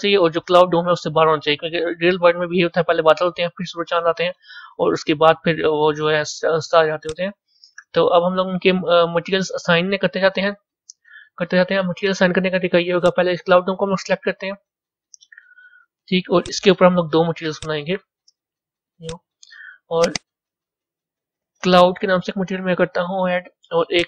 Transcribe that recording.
चाहिए और जो क्लाउड डोम है उससे बाहर होना चाहिए, क्योंकि रियल वर्ल्ड में भी ये होता है, पहले बादल होते हैं, फिर सूरज चांद आते हैं और उसके बाद फिर वो जो है स्टार जाते होते हैं। तो अब हम लोग उनके मटेरियल्स असाइन करते जाते हैं। मटेरियल असाइन करने का तरीका ये होगा, पहले इस क्लाउड डोम को हम लोग सिलेक्ट करते हैं, ठीक, और इसके ऊपर हम लोग 2 मटेरियल्स बनाएंगे और क्लाउड के नाम से एक मटेरियल मैं करता हूँ ऐड, और एक